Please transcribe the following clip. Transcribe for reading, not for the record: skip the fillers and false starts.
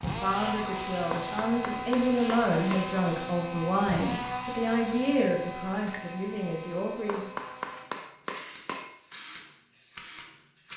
Father could tell the sons of Edwin alone had drunk of the wine, but the idea of the Christ of living as the Aubreys